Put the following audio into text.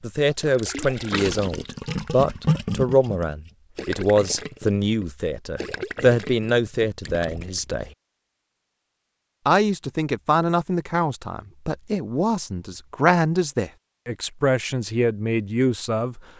The theatre was 20 years old, but to Romoran, it was the new theatre. There had been no theatre there in his day. I used to think it fine enough in the Carol's time, but it wasn't as grand as this. Expressions he had made use of